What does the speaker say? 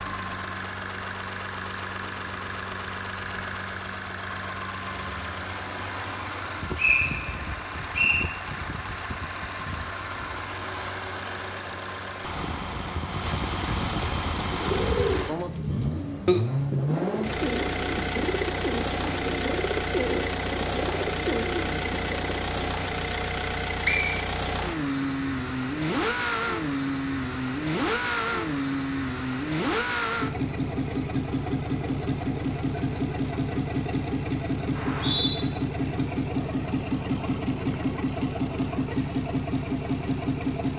(no speech)